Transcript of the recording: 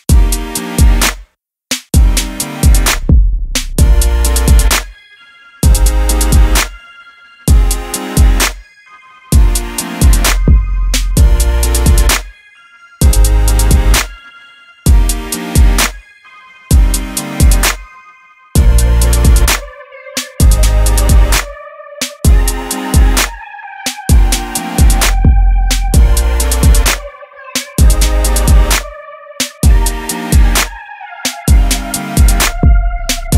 (no speech)